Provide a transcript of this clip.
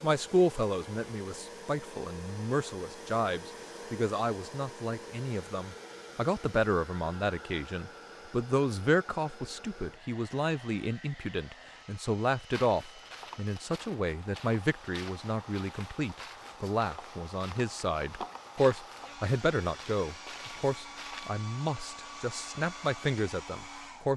My schoolfellows met me with spiteful and merciless jibes, because I was not like any of them. I got the better of him on that occasion, but though Zverkov was stupid, he was lively and impudent, and so laughed it off, and in such a way that my victory was not really complete. The laugh was on his side. Of course, I had better not go. Of course, I must just snap my fingers at them.